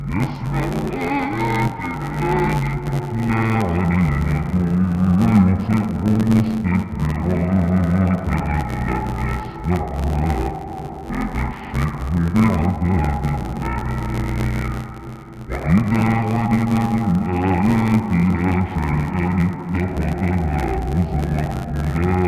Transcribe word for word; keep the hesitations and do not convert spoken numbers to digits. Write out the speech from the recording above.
(no speech)